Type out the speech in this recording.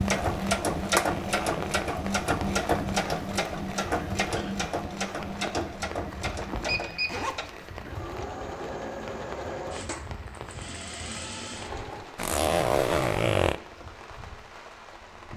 (no speech)